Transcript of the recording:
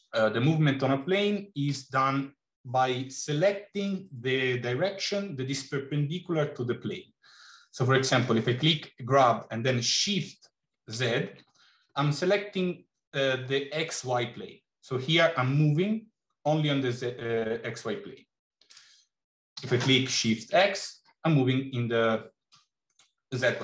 the movement on a plane is done by selecting the direction that is perpendicular to the plane. So for example, if I click grab and then shift Z, I'm selecting the XY plane. So here I'm moving only on the XY plane. If I click shift X, I'm moving in the Z